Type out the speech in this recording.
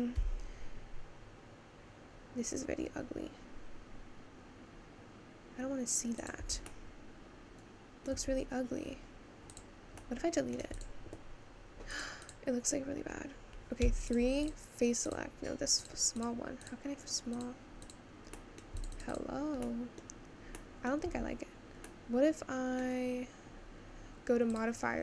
This is very ugly. I don't want to see that. It looks really ugly. What if I delete it? It looks like really bad. Okay, 3, face select. No, this small one. How can I small? Hello. I don't think I like it. What if I go to modifier